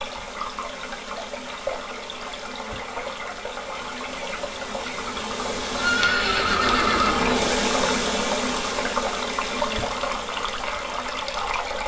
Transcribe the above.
(no speech)